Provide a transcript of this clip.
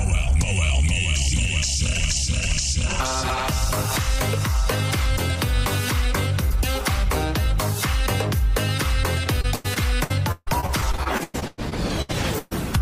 (no speech)